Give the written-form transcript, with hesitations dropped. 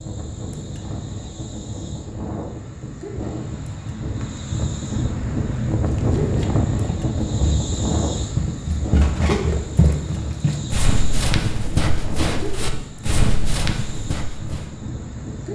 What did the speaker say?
(no speech)